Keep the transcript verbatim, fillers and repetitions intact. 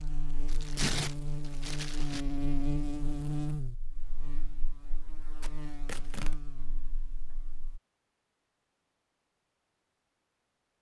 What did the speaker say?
(no speech)